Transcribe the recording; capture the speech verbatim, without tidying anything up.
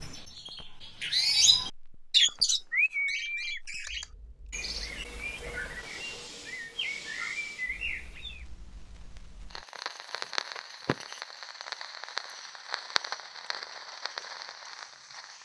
(no speech)